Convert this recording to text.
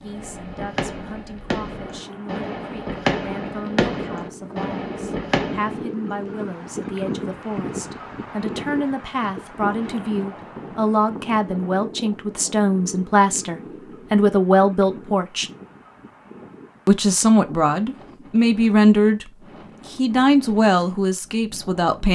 Geese and ducks were hunting crawfish in the little creek that ran from a milk-house of logs, half hidden by willows at the edge of the forest, and a turn in the path brought into view a log cabin well chinked with stones and plaster, and with a well-built porch, which is somewhat broad, may be rendered, "He dines well who escapes without paying."